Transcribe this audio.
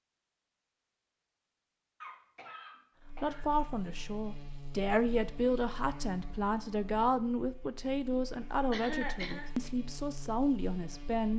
Not far from the shore. There he had built a hut and planted a garden with potatoes and other vegetables. Sleep so soundly on his bench